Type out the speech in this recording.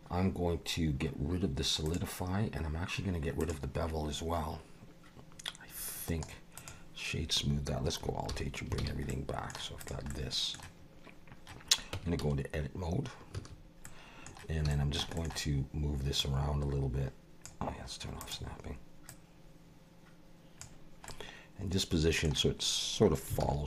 I'm going to get rid of the solidify, and I'm actually going to get rid of the bevel as well. I think shade smooth that. Let's go Alt-H to bring everything back. So I've got this. I'm going to go into edit mode, and then I'm just going to move this around a little bit. Oh yeah, let's turn off snapping. And just position so it sort of follows